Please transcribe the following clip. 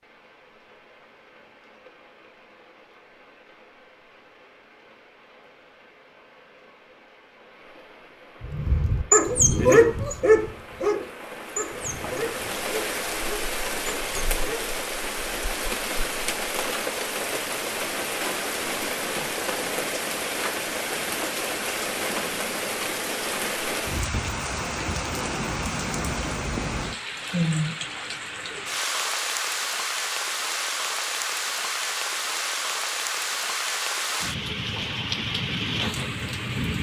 (no speech)